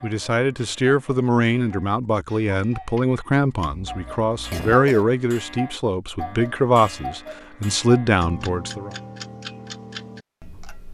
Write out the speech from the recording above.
We decided to steer for the moraine under Mount Buckley and, pulling with crampons, we crossed some very irregular steep slopes with big crevasses and slid down towards the rock.